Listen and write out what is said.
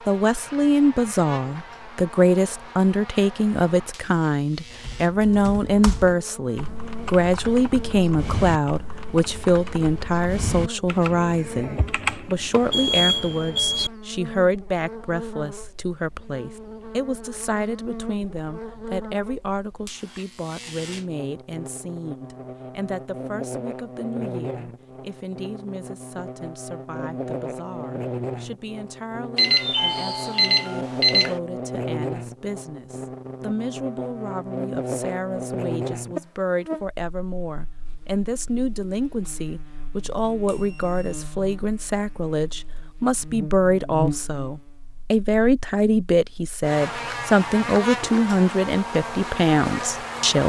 The Wesleyan Bazaar, the greatest undertaking of its kind ever known in Bursley, gradually became a cloud which filled the entire social horizon. But shortly afterwards, she hurried back breathless to her place. It was decided between them that every article should be bought ready-made and seamed, and that the first week of the new year, if indeed Mrs. Sutton survived the bazaar, should be entirely and absolutely devoted to Anna's business. The miserable robbery of Sarah's wages was buried forevermore, and this new delinquency, which all would regard as flagrant sacrilege, must be buried also. A very tidy bit, he said, something over £250.